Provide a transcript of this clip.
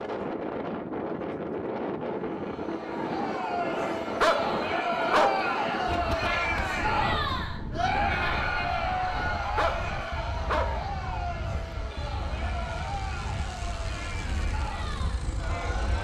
(no speech)